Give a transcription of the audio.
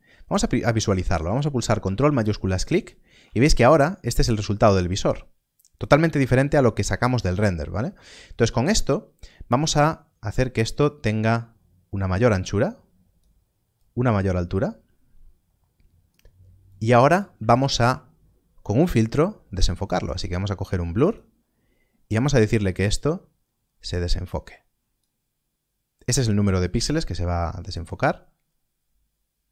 Vamos a visualizarlo. Vamos a pulsar control mayúsculas clic y veis que ahora este es el resultado del visor. Totalmente diferente a lo que sacamos del render, ¿vale? Entonces con esto vamos a hacer que esto tenga una mayor anchura, una mayor altura. Y ahora vamos a, con un filtro, desenfocarlo. Así que vamos a coger un blur y vamos a decirle que esto se desenfoque. Ese es el número de píxeles que se va a desenfocar.